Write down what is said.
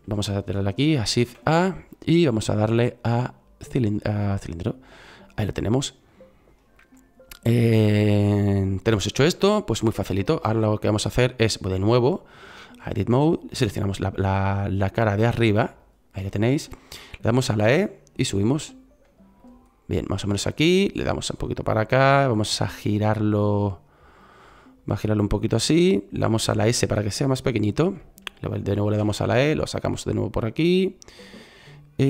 Vamos a darle aquí a Shift A y vamos a darle a cilindro. Ahí lo tenemos. Tenemos hecho esto, pues muy facilito. Ahora lo que vamos a hacer es de nuevo a Edit Mode, seleccionamos la cara de arriba, ahí la tenéis, le damos a la E y subimos. Bien, más o menos aquí, le damos un poquito para acá, vamos a girarlo, va a girarlo un poquito así, le damos a la S para que sea más pequeñito, de nuevo le damos a la E, lo sacamos de nuevo por aquí, y